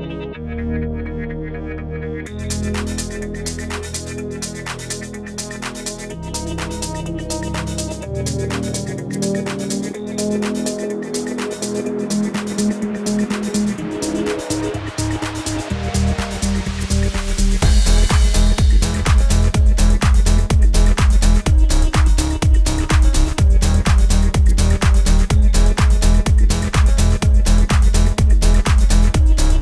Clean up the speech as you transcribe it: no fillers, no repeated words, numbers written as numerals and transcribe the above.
(no speech)